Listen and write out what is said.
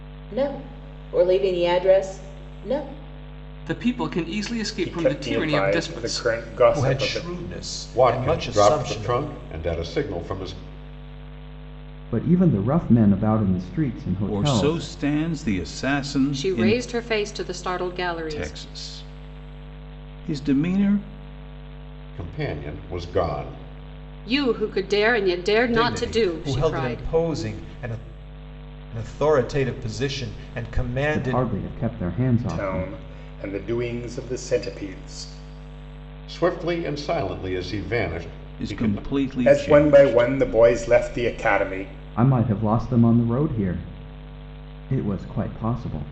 No. Or leaving the address? No. The people can easily escape from the tyranny of despots who had shrewdness. Watkins dropped the trunk and at a signal from his... But even the rough men about in the streets and hotels... Or so stands the assassin. She raised her face to the startled galleries. Texas. His demeanor... companion was gone. You who could dare and yet dared not to do, she cried. Who held an imposing and an authoritative position and commanded... Could hardly have kept their hands off him. And the doings of the centipedes. Swiftly and silently as he vanished, is completely changed. As one by one the boys left the academy. I might have lost them on the road here. It was quite possible.